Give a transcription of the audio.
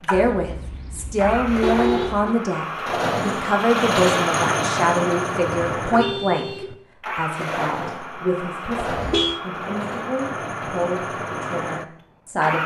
Therewith, still kneeling upon the deck, he covered the bosom of that shadowy figure point blank, as he had with his pistol, and instantly pulled the trigger. Side of